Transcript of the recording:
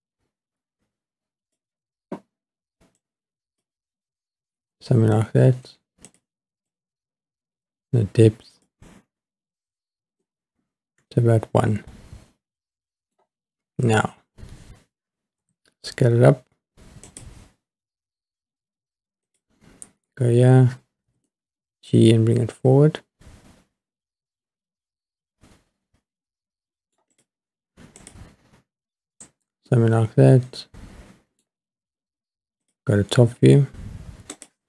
something like that. The depth, it's about 1. Now, scale it up. Go here, G, and bring it forward. Something like that. Go to top view.